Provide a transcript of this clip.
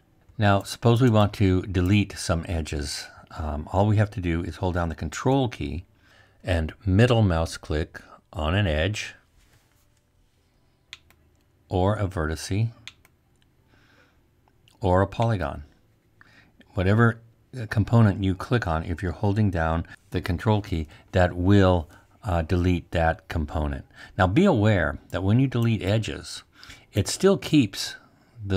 Now, suppose we want to delete some edges. All we have to do is hold down the Control key and middle mouse click on an edge or a vertex or a polygon. Whatever component you click on, if you're holding down the Control key, that will delete that component. Now be aware that when you delete edges, it still keeps